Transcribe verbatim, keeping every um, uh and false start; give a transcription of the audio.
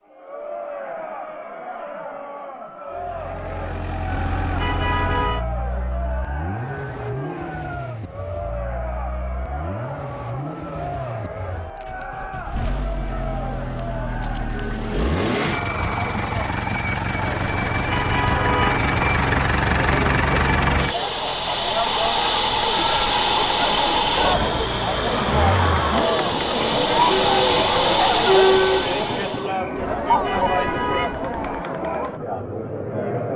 (no speech)